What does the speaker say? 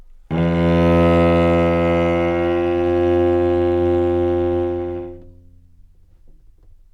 (no speech)